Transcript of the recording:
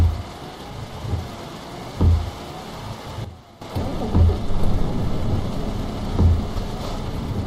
(no speech)